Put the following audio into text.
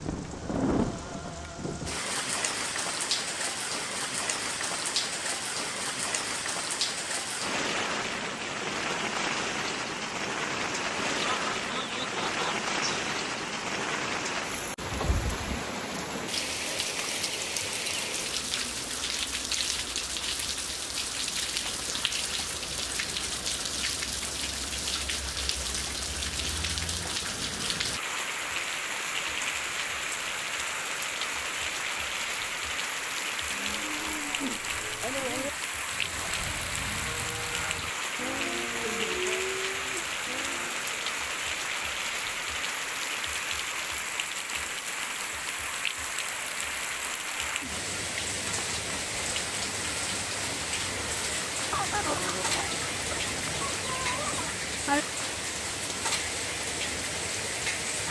(no speech)